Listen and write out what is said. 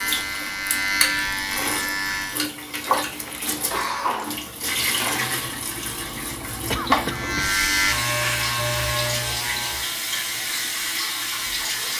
(no speech)